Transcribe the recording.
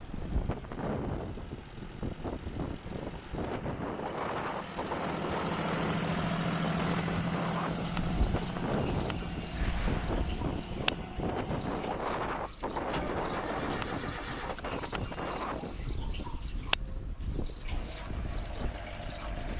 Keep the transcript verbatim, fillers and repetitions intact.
(no speech)